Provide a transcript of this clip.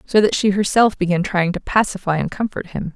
so that she herself began trying to pacify and comfort him.